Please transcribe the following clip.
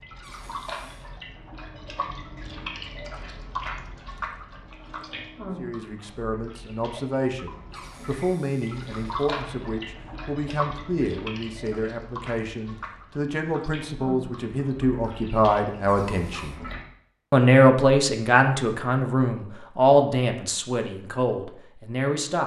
Series of experiments and observation, the full meaning and importance of which will become clear when we see their application to the general principles which have hitherto occupied our attention. A narrow place and got into a kind of room, all damp and sweaty and cold, and there we stopped.